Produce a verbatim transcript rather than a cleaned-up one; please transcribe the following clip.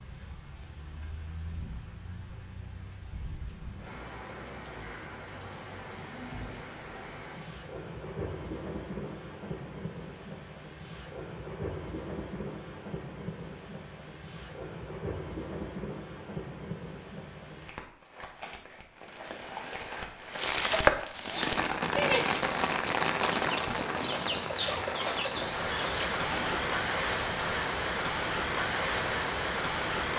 (no speech)